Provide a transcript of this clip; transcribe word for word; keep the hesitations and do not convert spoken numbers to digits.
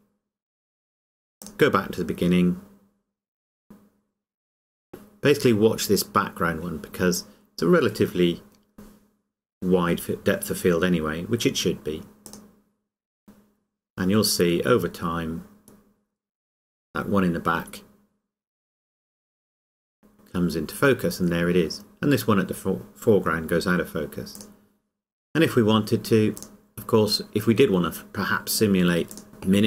go back to the beginning. Basically watch this background one because it's a relatively wide depth of field anyway, which it should be. And you'll see over time that one in the back comes into focus, and there it is. And this one at the for foreground goes out of focus. And if we wanted to, of course, if we did want to perhaps simulate